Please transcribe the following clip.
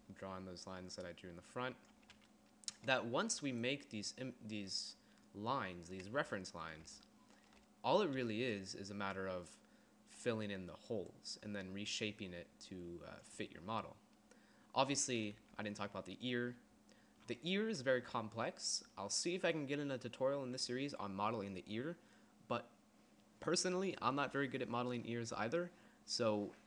drawing those lines that I drew in the front, that once we make these lines, these reference lines, all it really is a matter of filling in the holes and then reshaping it to fit your model. Obviously, I didn't talk about the ear. The ear is very complex. I'll see if I can get in a tutorial in this series on modeling the ear, but personally, I'm not very good at modeling ears either. So